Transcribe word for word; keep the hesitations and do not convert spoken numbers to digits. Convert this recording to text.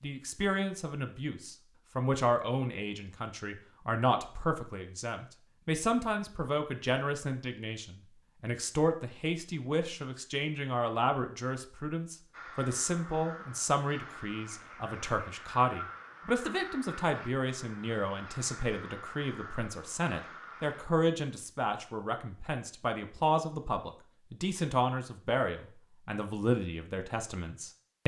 the experience of an abuse, from which our own age and country are not perfectly exempt, may sometimes provoke a generous indignation, and extort the hasty wish of exchanging our elaborate jurisprudence for the simple and summary decrees of a Turkish Qadi. But if the victims of Tiberius and Nero anticipated the decree of the prince or senate, their courage and dispatch were recompensed by the applause of the public, the decent honors of burial, and the validity of their testaments.